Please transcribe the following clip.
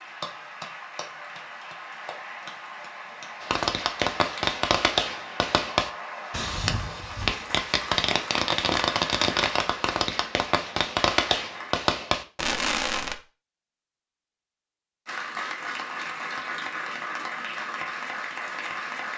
(no speech)